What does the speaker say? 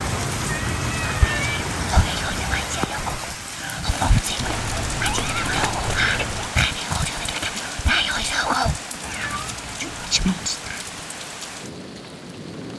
(no speech)